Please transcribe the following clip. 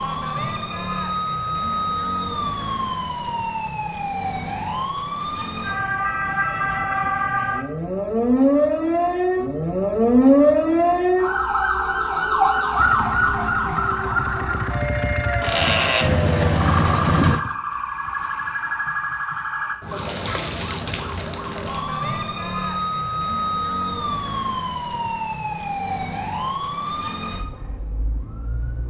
(no speech)